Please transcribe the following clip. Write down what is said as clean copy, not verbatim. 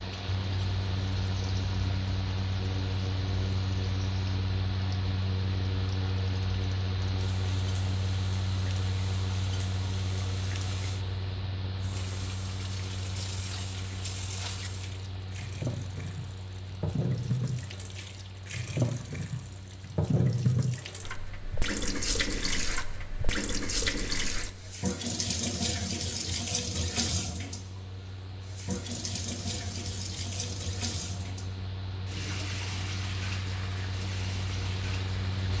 (no speech)